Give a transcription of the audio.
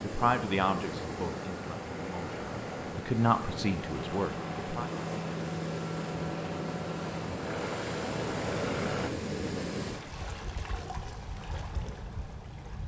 Deprived of the objects of both intellect and emotion, he could not proceed to his work.